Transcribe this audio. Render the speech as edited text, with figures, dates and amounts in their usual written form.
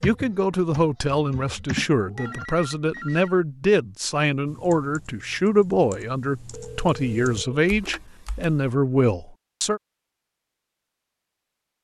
You can go to the hotel and rest assured that the president never did sign an order to shoot a boy under 20 years of age and never will.